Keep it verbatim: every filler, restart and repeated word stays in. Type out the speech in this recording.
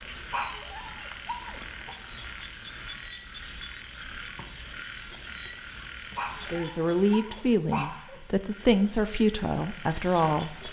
There's a relieved feeling that the things are futile after all.